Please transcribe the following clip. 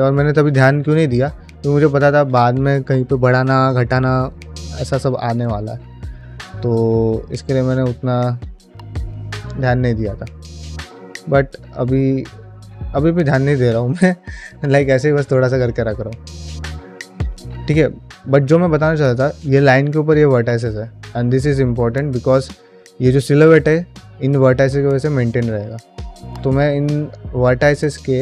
और मैंने तभी ध्यान क्यों नहीं दिया, तो मुझे पता था बाद में कहीं पे बढ़ाना घटाना ऐसा सब आने वाला है, तो इसके लिए मैंने उतना ध्यान नहीं दिया था। बट अभी भी ध्यान नहीं दे रहा हूँ मैं, लाइक ऐसे ही बस थोड़ा सा करके रख रहा हूँ, ठीक है। बट जो मैं बताना चाहता था, ये लाइन के ऊपर ये वर्टाइसेस है and this is important because ये जो सिलुएट है इन वर्टाइसेस की वजह से मेंटेन रहेगा। तो मैं इन वर्टाइसेस के